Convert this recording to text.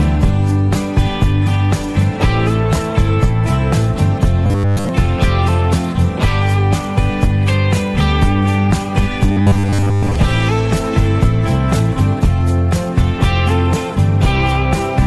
(no speech)